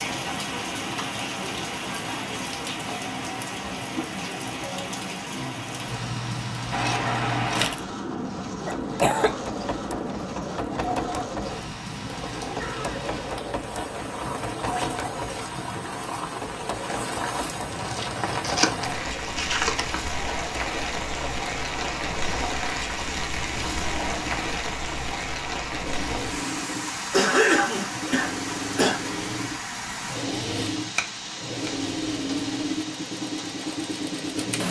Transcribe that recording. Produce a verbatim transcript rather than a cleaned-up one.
(no speech)